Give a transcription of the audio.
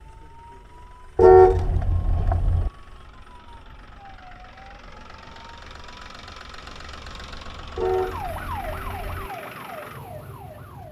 (no speech)